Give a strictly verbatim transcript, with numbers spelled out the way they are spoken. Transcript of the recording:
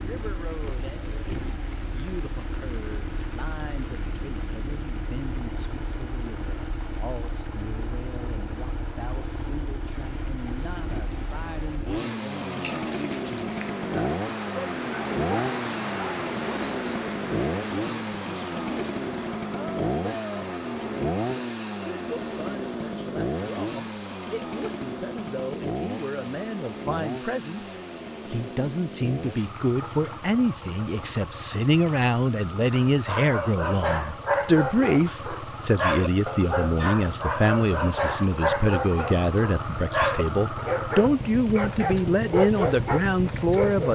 River road, eh? Beautiful curves, lines of pace, a little bend and sweep of the river, all steel rail and rock ballast, single track, and not a siding point or a beach interchange. Sun setting right alongside the water. Seaweed frolicking. Oh, well, good looks aren't essential after all. It would be better, though, if he were a man of fine presence. He doesn't seem to be good for anything except sitting around and letting his hair grow long. "Mister Brief," said the idiot the other morning as the family of Missus Smithers Pedagog gathered at the breakfast table, "don't you want to be let in on the ground floor of a